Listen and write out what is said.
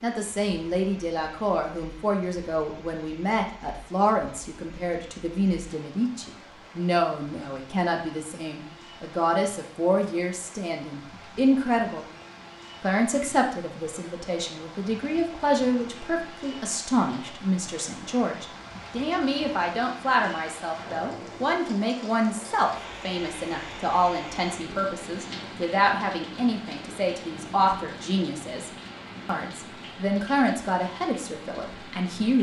Not the same Lady Delacour whom 4 years ago when we met at Florence you compared to the Venus de Medici. No, it cannot be the same. A goddess of 4 years' standing. Incredible. Clarence accepted of this invitation with a degree of pleasure which perfectly astonished Mr. St. George. Damn me if I don't flatter myself, though. One can make oneself famous enough to all intents and purposes without having anything to say to these author geniuses. Then Clarence got ahead of Sir Philip, and he